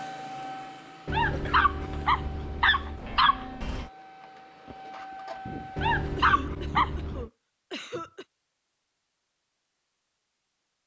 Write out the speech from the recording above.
(no speech)